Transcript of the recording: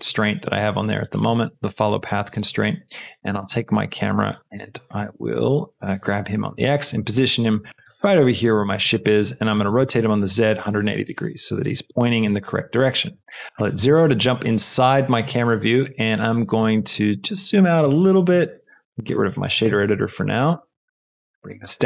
constraint that I have on there at the moment, the follow path constraint. And I'll take my camera and I will grab him on the X and position him right over here where my ship is. And I'm going to rotate him on the Z 180 degrees so that he's pointing in the correct direction. I'll hit 0 to jump inside my camera view. And I'm going to just zoom out a little bit, get rid of my shader editor for now. Bring this down.